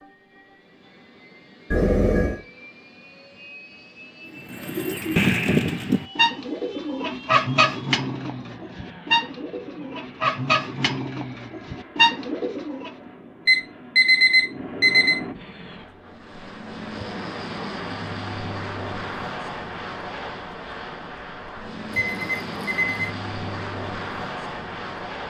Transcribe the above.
(no speech)